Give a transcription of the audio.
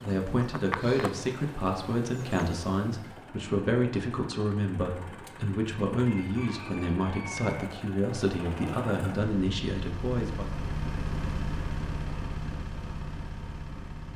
They appointed a code of secret passwords and countersigns which were very difficult to remember, and which were only used when they might excite the curiosity of the other and uninitiated boys.